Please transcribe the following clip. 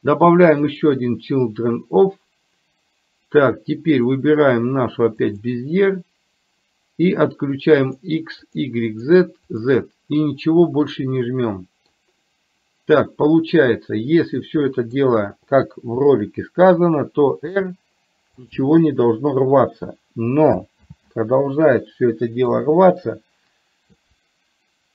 Добавляем еще один children of. Так, теперь выбираем нашу опять Bezier. И отключаем X, Y, Z, Z. И ничего больше не жмем. Так, получается, если все это дело, как в ролике сказано, то R ничего не должно рваться. Но продолжает все это дело рваться.